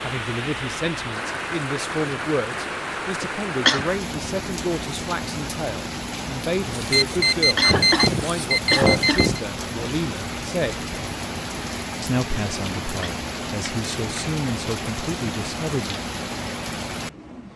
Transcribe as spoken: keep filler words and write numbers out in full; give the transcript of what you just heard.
Having delivered his sentiment in this form of words, Mister Pengage arranged his second daughter's flaxen tail and bade her be a good girl and mind what her sister, Morlina, said. Now pass on to Paul, as he so soon and so completely discovered you.